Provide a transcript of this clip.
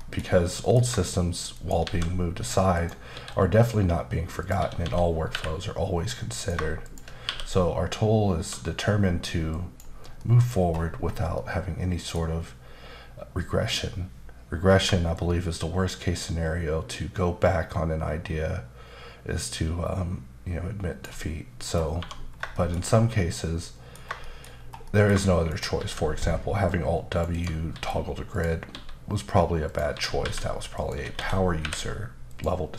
because old systems, while being moved aside, are definitely not being forgotten, and all workflows are always considered. So our tool is determined to move forward without having any sort of regression. Regression, I believe, is the worst case scenario. To go back on an idea is to admit defeat. So, but in some cases, there is no other choice. For example, having Alt-W toggle to grid was probably a bad choice. That was probably a power user level